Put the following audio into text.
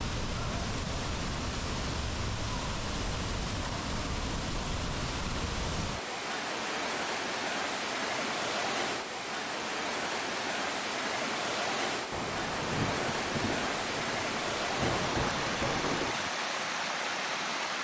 (no speech)